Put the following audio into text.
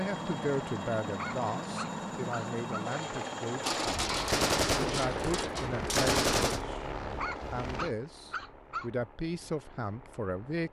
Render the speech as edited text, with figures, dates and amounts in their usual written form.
I have to go to bed at dusk if I made a lamp of wood, which I put in a clay dish, and this with a piece of hemp for a wick